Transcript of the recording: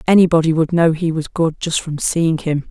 Anybody would know he was good just from seeing him.